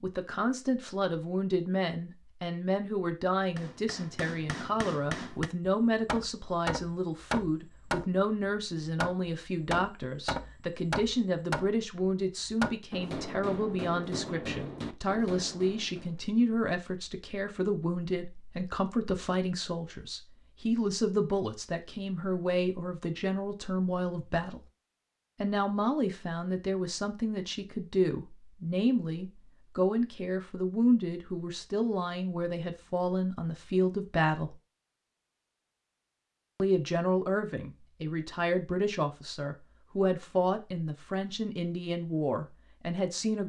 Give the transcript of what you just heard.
With the constant flood of wounded men, and men who were dying of dysentery and cholera, with no medical supplies and little food, with no nurses and only a few doctors, the condition of the British wounded soon became terrible beyond description. Tirelessly, she continued her efforts to care for the wounded and comfort the fighting soldiers, heedless of the bullets that came her way or of the general turmoil of battle. And now Molly found that there was something that she could do, namely, go and care for the wounded who were still lying where they had fallen on the field of battle. General Irving, a retired British officer who had fought in the French and Indian War and had seen a